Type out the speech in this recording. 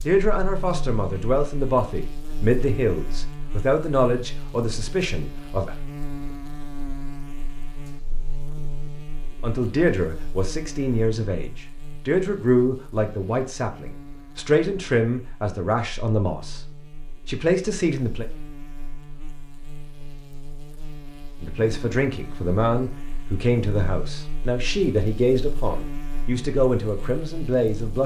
Deirdre and her foster mother dwelt in the bothy, mid the hills, without the knowledge or the suspicion of until Deirdre was 16 years of age. Deirdre grew like the white sapling, straight and trim as the rash on the moss. She placed a seat in the place for drinking for the man who came to the house. Now she that he gazed upon used to go into a crimson blaze of blood.